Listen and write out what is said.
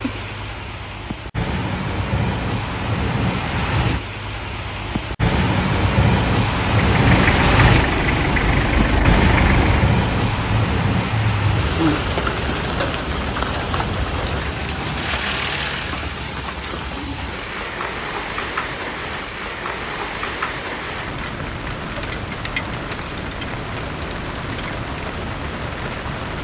(no speech)